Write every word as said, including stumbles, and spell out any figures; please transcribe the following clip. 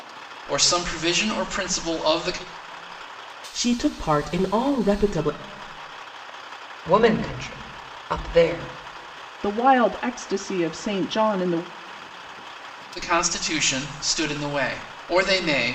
or some provision or principle of the... She took part in all reputable... Woman country, up there. The wild ecstasy of Saint John in the... The Constitution stood in the way, or they may,